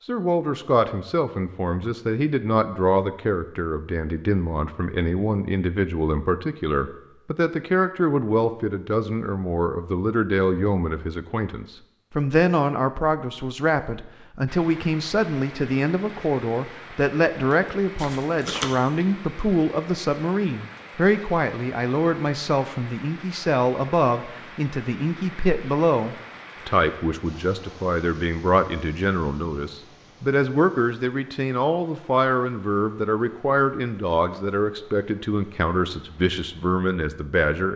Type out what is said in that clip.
Sir Walter Scott himself informs us that he did not draw the character of Dandie Dinmont from any one individual in particular, but that the character would well fit a dozen or more of the Lidderdale yeomen of his acquaintance. From then on our progress was rapid, until we came suddenly to the end of a corridor that let directly upon the ledge surrounding the pool of the submarine. Very quietly I lowered myself from the inky cell above into the inky pit below. Type which would justify their being brought into general notice. But as workers they retain all the fire and verve that are required in dogs that are expected to encounter such vicious vermin as the badger